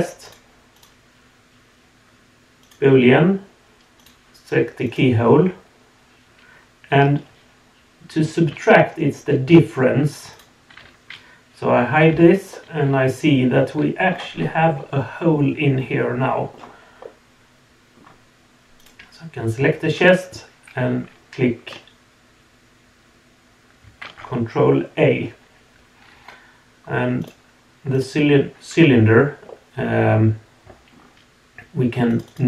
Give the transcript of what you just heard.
boolean, select the keyhole, and to subtract it's the difference. So I hide this and I see that we actually have a hole in here now. So I can select the chest and click Ctrl A, and the cylinder we can